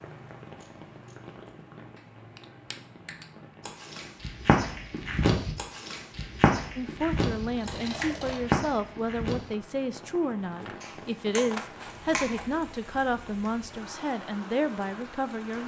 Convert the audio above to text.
Enforce your lamp and see for yourself whether what they say is true or not. If it is, hesitate not to cut off the monster's head and thereby recover your